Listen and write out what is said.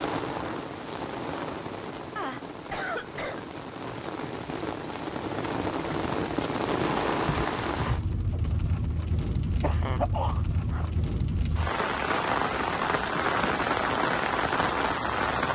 (no speech)